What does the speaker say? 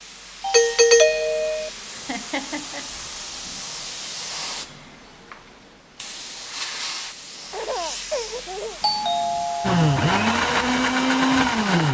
(no speech)